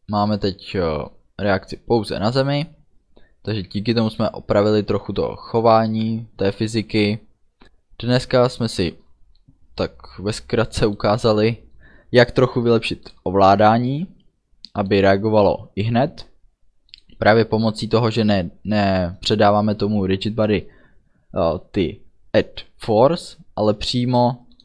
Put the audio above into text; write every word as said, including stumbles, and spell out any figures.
máme teď reakci pouze na Zemi. Takže díky tomu jsme opravili trochu to chování té fyziky. Dneska jsme si tak ve zkratce ukázali, jak trochu vylepšit ovládání, aby reagovalo i hned. Právě pomocí toho, že ne, ne předáváme tomu rigid body uh, ty add force, ale přímo